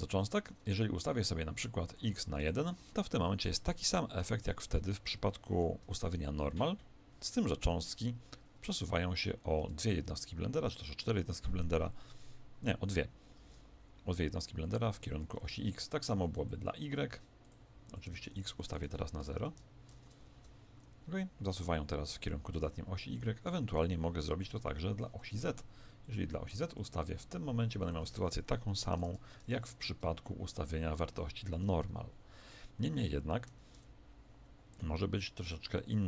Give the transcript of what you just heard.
do cząstek. Jeżeli ustawię sobie na przykład x na 1, to w tym momencie jest taki sam efekt jak wtedy w przypadku ustawienia normal, z tym, że cząstki przesuwają się o 2 jednostki blendera, czy też o 4 jednostki blendera, nie, o 2. O 2 jednostki blendera w kierunku osi x. Tak samo byłoby dla y. Oczywiście x ustawię teraz na 0. Okay. Zasuwają teraz w kierunku dodatnim osi y. Ewentualnie mogę zrobić to także dla osi z. Jeżeli dla osi z ustawię w tym momencie, będę miał sytuację taką samą, jak w przypadku ustawienia wartości dla normal. Niemniej jednak może być troszeczkę inna